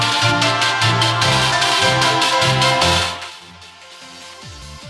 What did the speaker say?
(no speech)